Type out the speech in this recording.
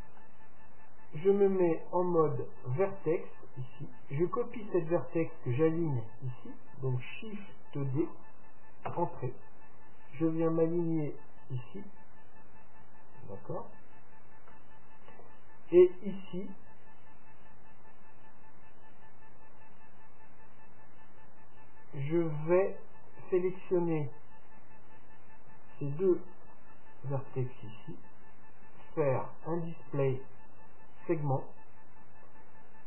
je me mets en mode vertex ici, je copie cette vertex que j'aligne ici, donc Shift D, entrée, je viens m'aligner ici, d'accord, et ici, je vais sélectionner ces deux vertex ici, faire un display segment,